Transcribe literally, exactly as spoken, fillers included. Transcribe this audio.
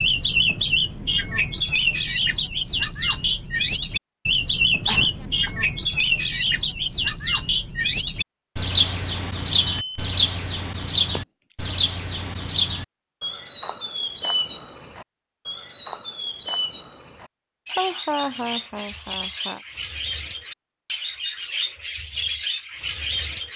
Ha ha ha ha ha.